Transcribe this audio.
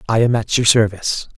I am at your service.